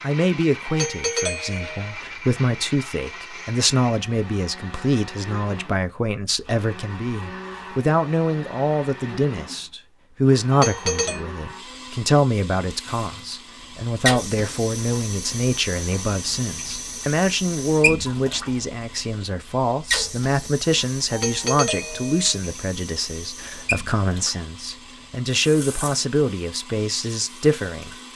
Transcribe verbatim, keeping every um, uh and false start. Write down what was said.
I may be acquainted, for example, with my toothache, and this knowledge may be as complete as knowledge by acquaintance ever can be, without knowing all that the dentist, who is not acquainted with it, can tell me about its cause, and without therefore knowing its nature in the above sense. Imagining worlds in which these axioms are false, the mathematicians have used logic to loosen the prejudices of common sense, and to show the possibility of spaces differing